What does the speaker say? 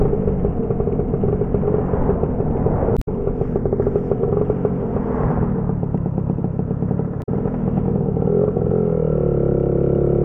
(no speech)